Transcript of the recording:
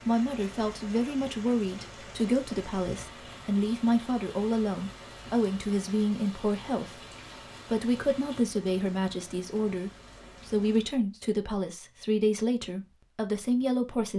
My mother felt very much worried to go to the palace and leave my father all alone, owing to his being in poor health. But we could not disobey Her Majesty's order, so we returned to the palace 3 days later, of the same yellow porcelain